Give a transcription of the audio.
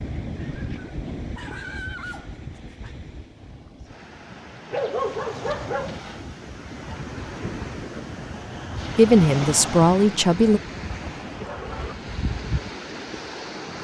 Given him the sprawly, chubby look.